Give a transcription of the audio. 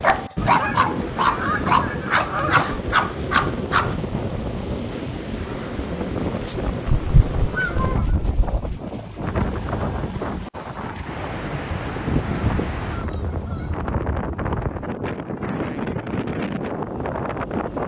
(no speech)